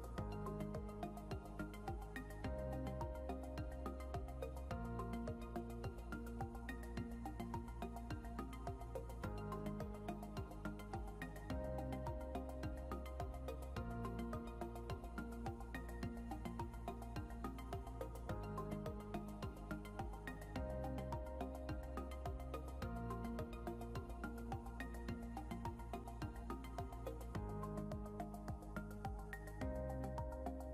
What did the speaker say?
(no speech)